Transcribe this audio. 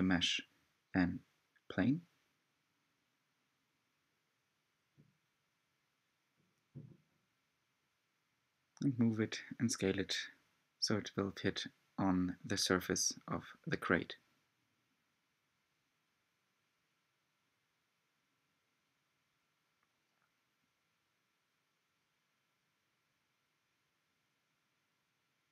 mesh and plane. And move it and scale it so it will fit on the surface of the crate.